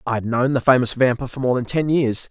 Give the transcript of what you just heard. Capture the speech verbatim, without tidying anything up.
I'd known the famous vamper for more than ten years,